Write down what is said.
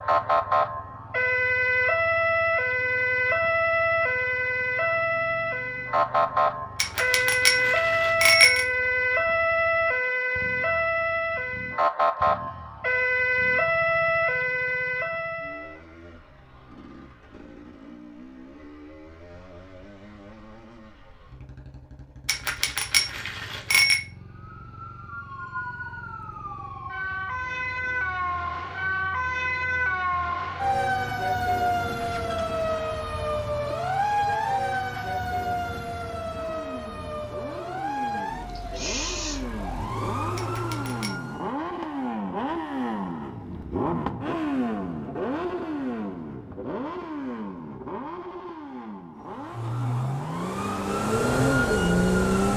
(no speech)